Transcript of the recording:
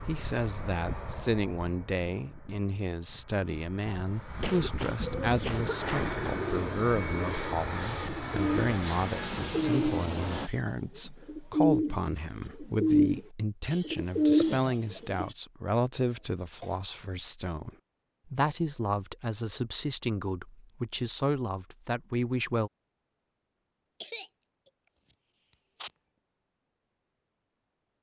He says that, sitting one day in his study, a man, who was dressed as a respectable burgher of North Holland, and very modest and simple in his appearance, called upon him with the intention of dispelling his doubts relative to the philosopher's stone. That is loved as a subsisting good, which is so loved that we wish well.